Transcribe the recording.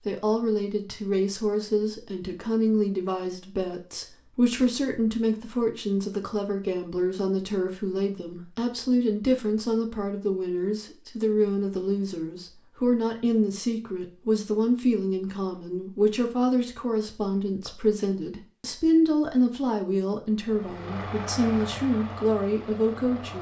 They all related to race horses and to cunningly devised bets, which were certain to make the fortunes of the clever gamblers on the turf who laid them. Absolute indifference on the part of the winners to the ruin of the losers, who were not in the secret, was the one feeling in common which her father's correspondence presented. The spindle and the fly wheel and turbine would seem the shrewd glory of Okochee.